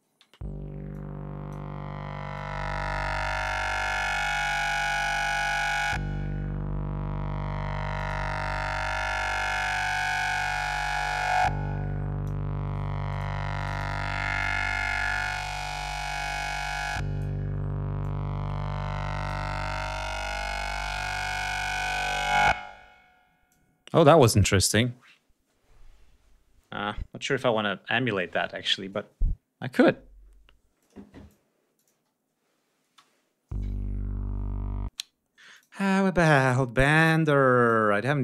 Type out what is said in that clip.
Oh, that was interesting. Not sure if I want to emulate that actually, but I could. How about Bender? I haven't